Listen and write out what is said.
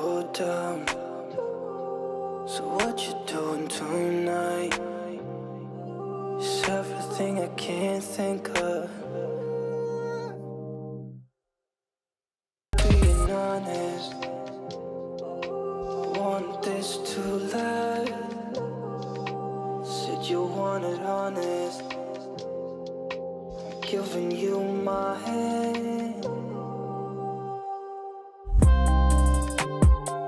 Down. So what you doing tonight? It's everything I can't think of. Being honest, I want this to last. Said you wanted honest, I'm giving you my hand.